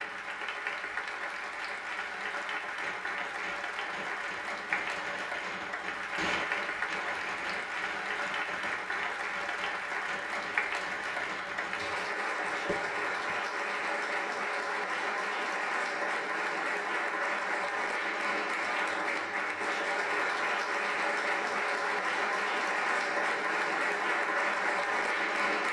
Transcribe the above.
(no speech)